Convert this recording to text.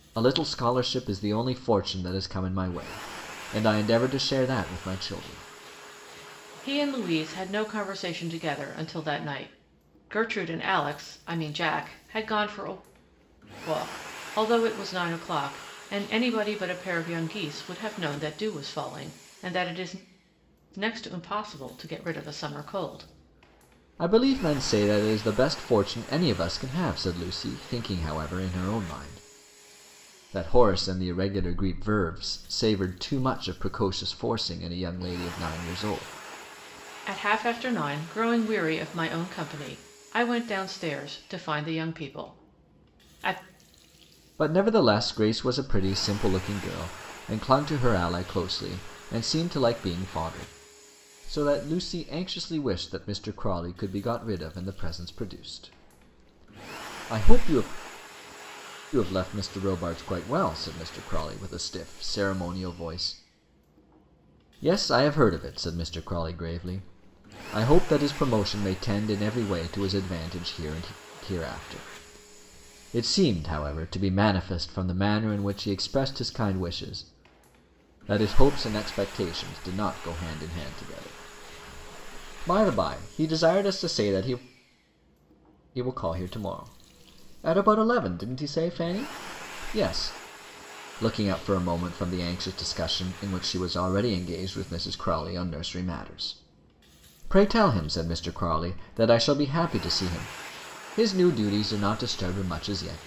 A little scholarship is the only fortune that has come in my way, and I endeavor to share that with my children. He and Louise had no conversation together until that night. Gertrude and Jack, had gone for a walk, although it was 9 o'clock, and anybody but a pair of young geese would have known that dew was falling, and that it is next to impossible to get rid of a summer cold. I believe men say that it is the best fortune any of us can have, said Lucy, thinking, however, in her own mind. That Horace and the irregular Greek verbs savoured too much of precocious forcing in a young lady of 9 years old. At 9:30, growing weary of my own company, I went downstairs to find the young people. But nevertheless Grace was a pretty, simple-looking girl, and clung to her ally closely, and seemed to like being fondled, so that Lucy anxiously wished that Mr. Crawley could be got rid of and the presents produced. "I hope you have left Mr. Robarts quite well," said Mr. Crawley, with a stiff, ceremonial voice. "Yes, I have heard of it," said Mr. Crawley gravely. "I hope that his promotion may tend in every way to his advantage here and hereafter." It seemed, however, to be manifest from the manner in which he expressed his kind wishes, that his hopes and expectations did not go hand in hand together. By the by, he desired us to say that he will call here tomorrow. "At about 11, didn't he say, Fanny?" "Yes," looking up for a moment from the anxious discussion in which she was already engaged with Mrs. Crawley on nursery matters. "Pray tell him," said Mr. Crawley, "that I shall be happy to see him. His new duties do not disturb him much as yet,